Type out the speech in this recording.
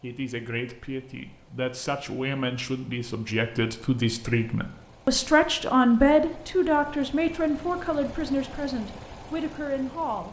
It is a great pity that such women should be subjected to this treatment. Was stretched on bed, 2 doctors, matron, 4 colored prisoners present, Whitaker and Hall.